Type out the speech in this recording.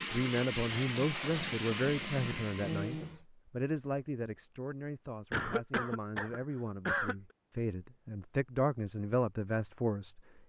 We men upon whom most rested were very taciturn that night, but it is likely that extraordinary thoughts were passing in the minds of every one of the three. Faded, and thick darkness enveloped the vast forest.